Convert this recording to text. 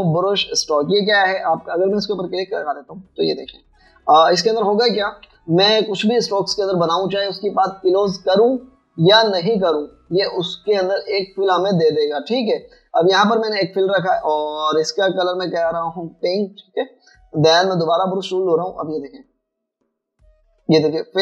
Brush stock ये क्या है आपका, अगर मैं इसके ऊपर क्लिक लगा देता हूँ तो ये देखें इसके अंदर होगा क्या, मैं कुछ भी स्टॉक्स के अंदर बनाऊं, चाहे उसकी बात क्लोज करूं या नहीं करूं, ये उसके अंदर एक फिल हमें दे देगा। ठीक है, अब यहाँ पर मैंने एक फिल रखा है और इसका कलर मैं कह रहा हूँ पिंक। ठीक है, देन मैं दोबारा ब्रश टूल ले रहा हूँ। अब ये देखें, ये देखिए